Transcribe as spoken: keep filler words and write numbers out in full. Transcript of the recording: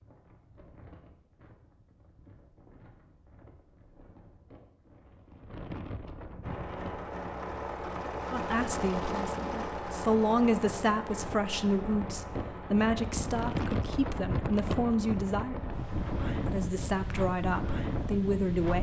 Ask the impossible. So long as the sap was fresh in the roots, the magic stuff could keep them in the forms you desired. But as the sap dried up, they withered away.